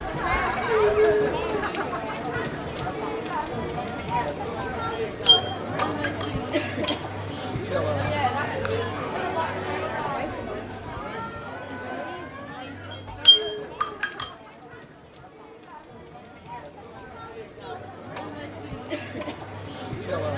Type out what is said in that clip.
(no speech)